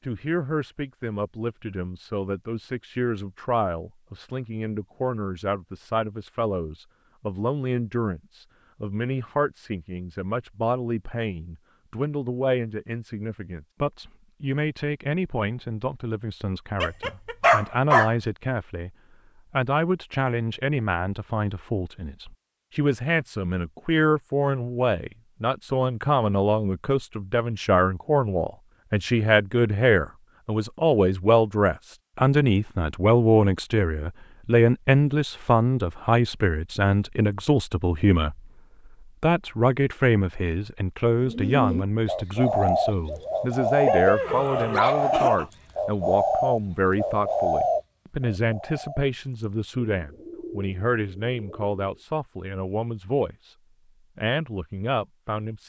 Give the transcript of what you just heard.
To hear her speak them uplifted him so that those 6 years of trial, of slinking into corners out of the sight of his fellows, of lonely endurance, of many heart sinkings and much bodily pain, dwindled away into insignificance. But you may take any point in Dr. Livingstone's character and analyze it carefully, and I would challenge any man to find a fault in it. He was handsome in a queer, foreign way, not so uncommon along the coast of Devonshire and Cornwall, and she had good hair, and was always well dressed. Underneath that well-worn exterior lay an endless fund of high spirits and inexhaustible humour. That rugged frame of his enclosed a young and most exuberant soul. Mrs. Adair followed him out of the park and walked home very thoughtfully. In his anticipations of the Soudan, when he heard his name called out softly in a woman's voice, and, looking up, found himself